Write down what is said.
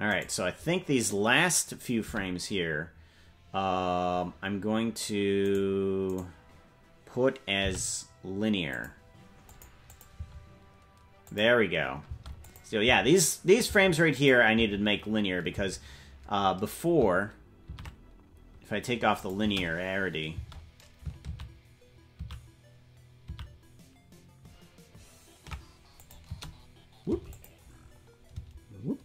Alright, so I think these last few frames here, I'm going to put as linear. There we go. So yeah, these frames right here I needed to make linear because before, if I take off the linearity, whoop, whoop.